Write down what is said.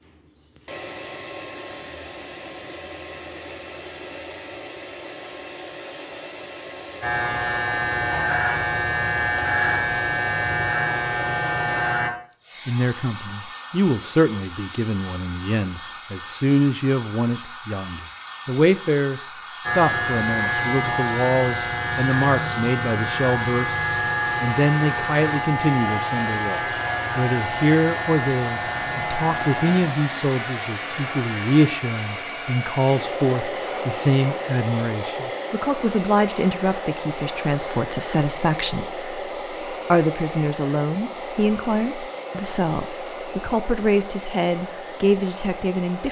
In their company, you will certainly be given one in the end, as soon as you have won it yonder. The wayfarer stopped for a moment to look at the walls and the marks made by the shell bursts, and then they quietly continued their Sunday walk. Whether here or there, the talk with any of these soldiers is equally reassuring and calls forth the same admiration. Lecoq was obliged to interrupt the keeper's transports of satisfaction. "Are the prisoners alone?" he inquired. "The cell." The culprit raised his head, gave the detective an indifferent